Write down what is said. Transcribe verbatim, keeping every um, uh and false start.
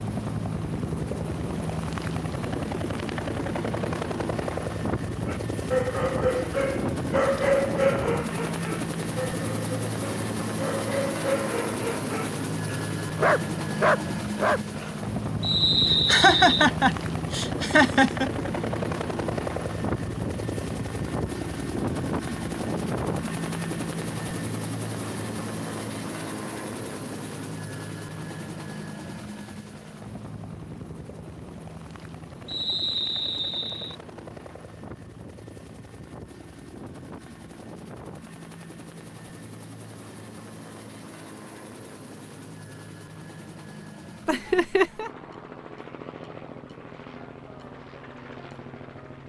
(no speech)